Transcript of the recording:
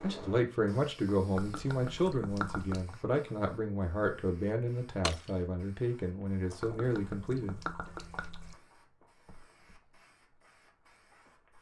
I should like very much to go home and see my children once again, but I cannot bring my heart to abandon the task I have undertaken when it is so nearly completed.